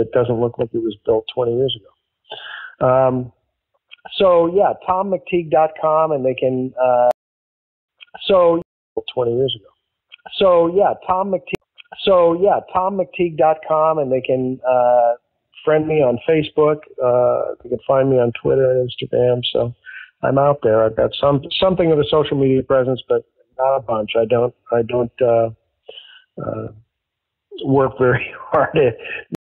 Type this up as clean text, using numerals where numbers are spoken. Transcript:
It doesn't look like it was built 20 years ago. TomMcTeague.com, and they can, 20 years ago. TomMcTeague.com, and they can, friend me on Facebook. They can find me on Twitter and Instagram. So I'm out there. I've got something of a social media presence, but not a bunch. I don't work very hard at